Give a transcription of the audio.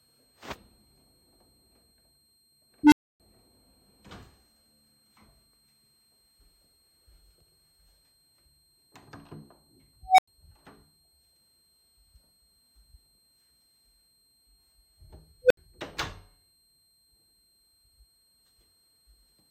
(no speech)